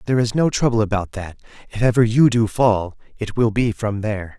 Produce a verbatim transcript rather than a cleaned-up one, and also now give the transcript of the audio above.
There is no trouble about that. If ever you do fall, it will be from there.